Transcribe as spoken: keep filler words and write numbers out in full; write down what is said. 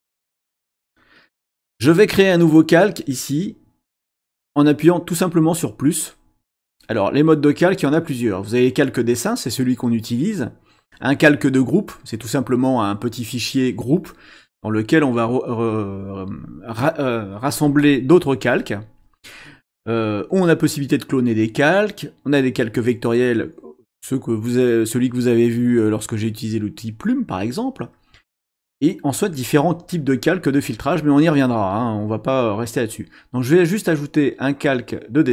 Je vais créer un nouveau calque ici, en appuyant tout simplement sur plus. Alors, les modes de calque, il y en a plusieurs. Vous avez les calques dessin, c'est celui qu'on utilise. Un calque de groupe, c'est tout simplement un petit fichier groupe dans lequel on va ra euh, rassembler d'autres calques. Euh, on a la possibilité de cloner des calques. On a des calques vectoriels, ceux que vous avez, celui que vous avez vu lorsque j'ai utilisé l'outil Plume, par exemple. Et ensuite, différents types de calques de filtrage, mais on y reviendra, hein, on va pas rester là-dessus. Donc je vais juste ajouter un calque de dessin.